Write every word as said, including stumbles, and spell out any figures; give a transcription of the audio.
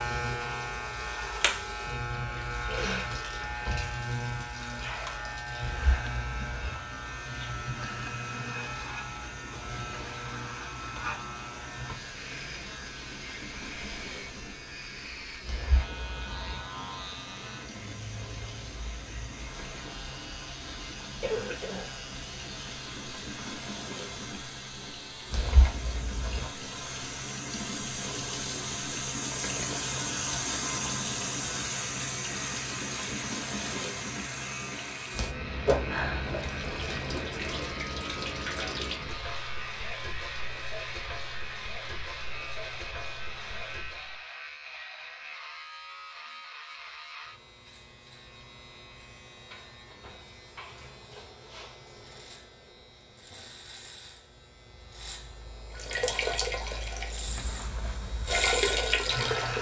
(no speech)